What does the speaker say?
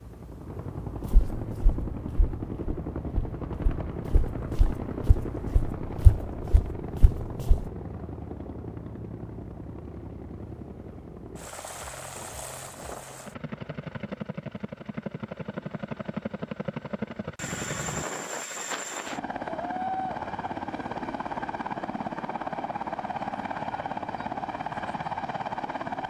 (no speech)